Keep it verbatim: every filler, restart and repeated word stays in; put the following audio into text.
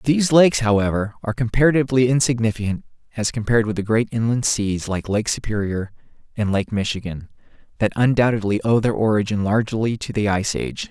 These lakes, however, are comparatively insignificant as compared with the great inland seas like Lake Superior and Lake Michigan, that undoubtedly owe their origin largely to the Ice Age.